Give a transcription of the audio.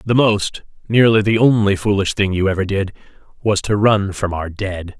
The most, nearly the only foolish thing you ever did, was to run from our dead.